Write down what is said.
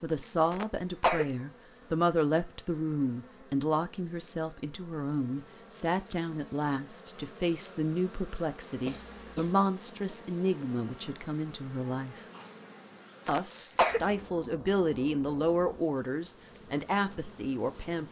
With a sob and a prayer the mother left the room, and locking herself into her own, sat down at last to face the new perplexity, the monstrous enigma which had come into her life. Thus stifled ability in the lower orders, and apathy or pamphleteering